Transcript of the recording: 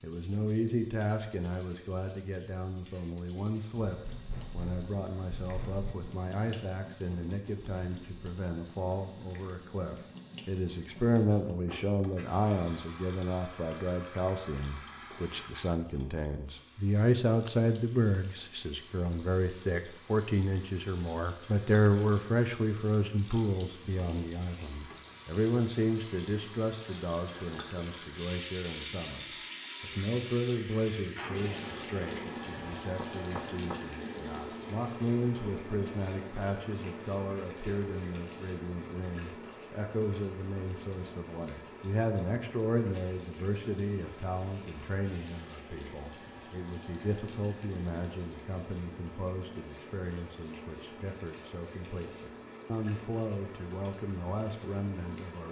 It was no easy task, and I was glad to get down with only one slip when I brought myself up with my ice axe in the nick of time to prevent a fall over a cliff. It is experimentally shown that ions are given off by dried calcium, which the sun contains. The ice outside the bergs has grown very thick, 14 inches or more, but there were freshly frozen pools beyond the island. Everyone seems to distrust the dogs when it comes to glacier and summit. If no further blizzard proves the strength, it is after the season. Mock moons with prismatic patches of color appeared in the radiant rain, echoes of the main source of life. We have an extraordinary diversity of talent and training in our people. It would be difficult to imagine a company composed of experiences which differed so completely. On the flow to welcome the last remnant of our